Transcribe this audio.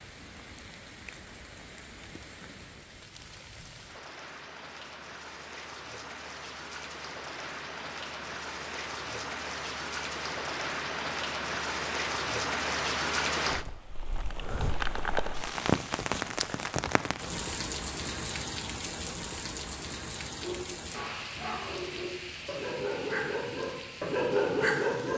(no speech)